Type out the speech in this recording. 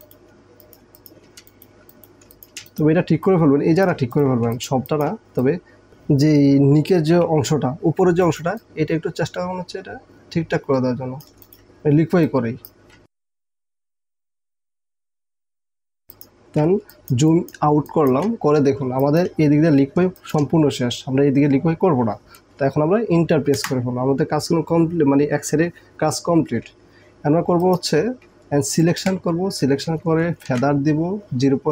তবে এটা ঠিক করে ফেলবেন, এই জায়গাটা ঠিক করে ফেলবেন, সবটা না, তবে যে নিকের যে অংশটা, উপরের যে অংশটা, এটা একটু চেষ্টা করুন হচ্ছে এটা ঠিকঠাক করে দেওয়ার জন্য, লিকুইড করেই। দেন জুম আউট করলাম, করে দেখুন আমাদের এদিক দিয়ে লিকুইড সম্পূর্ণ শেষ, আমরা এইদিকে লিকুইড করবো না। তো এখন আমরা ইন্টার প্রেস করে ফেলবো, আমাদের কাজগুলো কমপ্লিট, মানে এক সাইডে কাজ কমপ্লিট। আমরা করবো হচ্ছে সিলেকশন করব, সিলেকশন করে ফেদার দিব 0